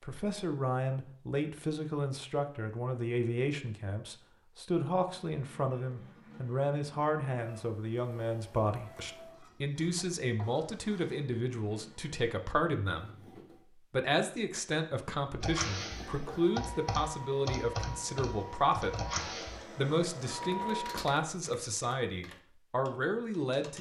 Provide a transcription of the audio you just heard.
Professor Ryan, late physical instructor at one of the aviation camps, stood Hawksley in front of him and ran his hard hands over the young man's body. Induces a multitude of individuals to take a part in them. But as the extent of competition precludes the possibility of considerable profit, the most distinguished classes of society are rarely led to